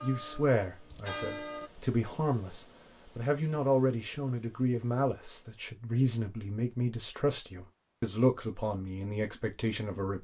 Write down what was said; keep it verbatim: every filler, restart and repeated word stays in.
"You swear," I said, "to be harmless, but have you not already shown a degree of malice that should reasonably make me distrust you?" He fixed his looks upon me in the expectation of a reply.